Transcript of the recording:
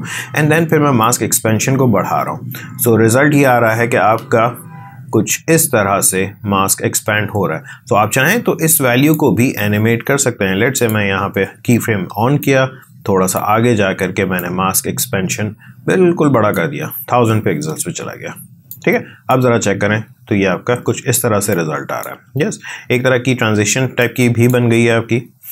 And then फिर मैं mask expansion को बढ़ा रहा हूँ। सो रिज़ल्ट ये आ रहा है कि आपका कुछ इस तरह से मास्क एक्सपेंड हो रहा है। तो आप चाहें तो इस वैल्यू को भी एनिमेट कर सकते हैं। लेट्स से मैं यहाँ पे की फ्रेम ऑन किया, थोड़ा सा आगे जा करके मैंने मास्क एक्सपेंशन बिल्कुल बड़ा कर दिया, 1000 पिक्सल्स पे चला गया। ठीक है, अब ज़रा चेक करें तो ये आपका कुछ इस तरह से रिजल्ट आ रहा है। यस, एक तरह की ट्रांजिशन टाइप की भी बन गई है आपकी।